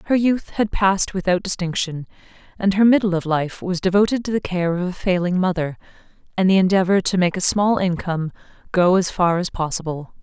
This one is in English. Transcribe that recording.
Her youth had passed without distinction, and her middle of life was devoted to the care of a failing mother, and the endeavour to make a small income go as far as possible